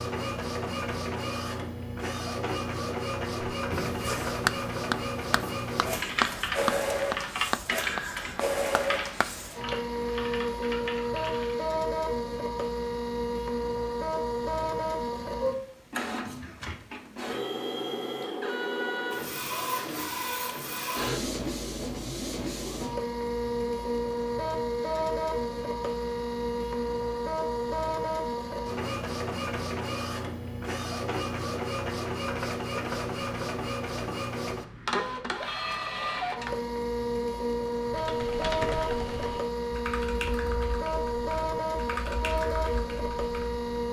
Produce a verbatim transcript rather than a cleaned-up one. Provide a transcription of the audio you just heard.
(no speech)